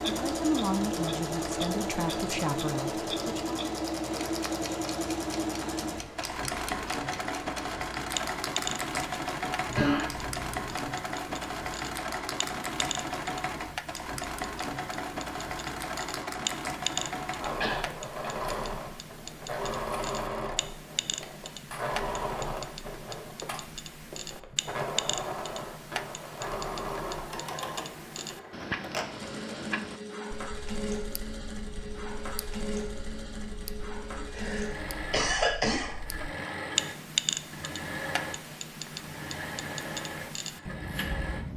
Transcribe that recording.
To put them along the edge of an extended tract of chaparral.